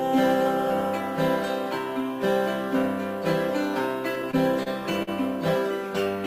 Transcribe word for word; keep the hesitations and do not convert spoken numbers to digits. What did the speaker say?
(no speech)